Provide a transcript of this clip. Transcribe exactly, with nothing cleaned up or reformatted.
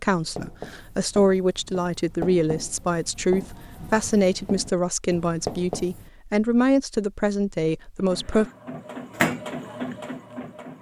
Counselor, a story which delighted the realists by its truth, fascinated Mister Ruskin by its beauty, and remains to the present day the most perfect